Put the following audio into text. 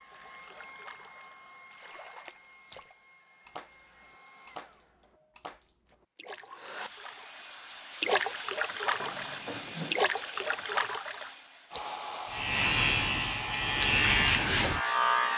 (no speech)